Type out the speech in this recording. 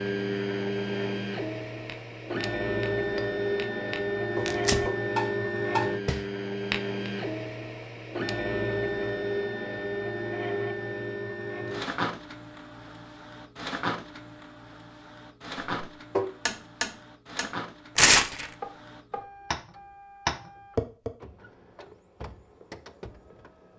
(no speech)